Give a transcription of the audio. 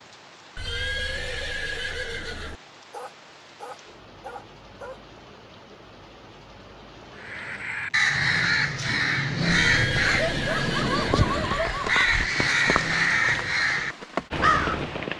(no speech)